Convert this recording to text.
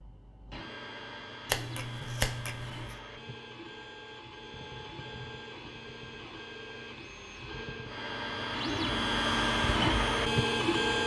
(no speech)